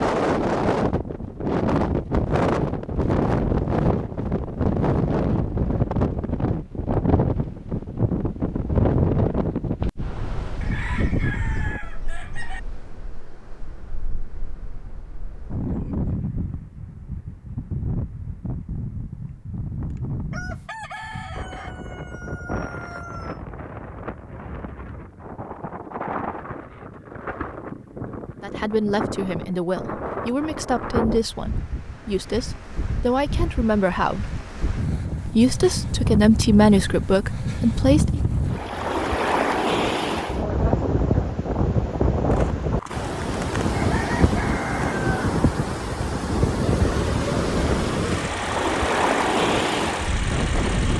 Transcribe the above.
Had been left to him in the will. You were mixed up in this one, Eustace, though I can't remember how. Eustace took an empty manuscript book and placed it.